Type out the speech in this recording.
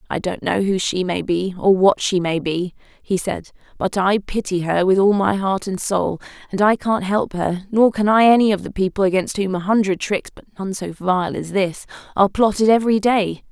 "I don't know who she may be, or what she may be," he said, "but I pity her with all my heart and soul, and I can't help her, nor can I any of the people against whom 100 tricks, but none so vile as this, are plotted every day.